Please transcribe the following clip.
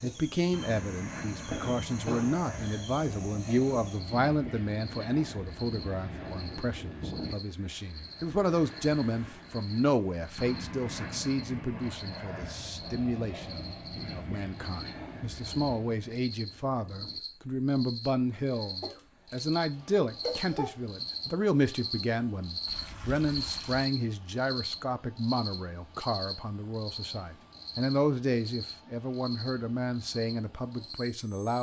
It became evident these precautions were not inadvisable in view of the violent demand for any sort of photograph or impressions of his machine. He was one of those gentlemen from nowhere fate still succeeds in producing for the stimulation of mankind. Mr. Smallways' aged father could remember Bun Hill as an idyllic Kentish village. The real mischief began when Brennan sprang his gyroscopic monorail car upon the Royal Society. And in those days, if ever one heard a man saying in a public place in a loud